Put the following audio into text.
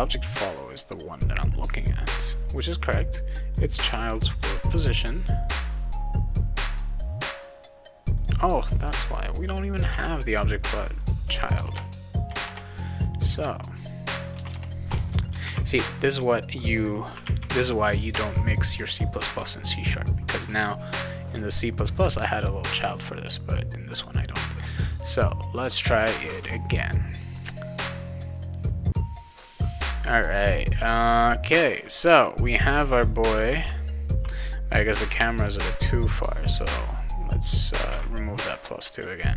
Object follow is the one that I'm looking at, which is correct. It's child's work position. Oh, that's why. We don't even have the object but child. So, see, this is why you don't mix your C++ and C#, because now in the C++ I had a little child for this, but in this one I don't. So, let's try it again. Alright, okay, so we have our boy. I guess the camera is a bit too far, so let's remove that +2 again.